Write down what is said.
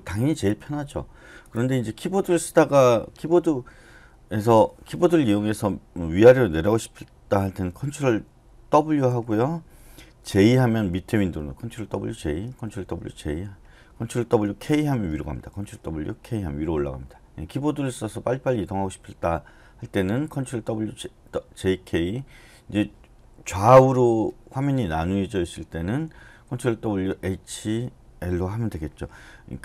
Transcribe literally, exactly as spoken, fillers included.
당연히 제일 편하죠. 그런데 이제 키보드를 쓰다가 키보드에서 키보드를 이용해서 위아래로 내려가고 싶다 할 때는 컨트롤 W 하고요. J 하면 밑에 윈도우는 컨트롤 W J, 컨트롤 W J, 컨트롤 W K 하면 위로 갑니다. 컨트롤 W K 하면 위로 올라갑니다. 키보드를 써서 빨리빨리 이동하고 싶다 할 때는 컨트롤 W J K, 이제 좌우로 화면이 나누어져 있을 때는 컨트롤 W H L로 하면 되겠죠.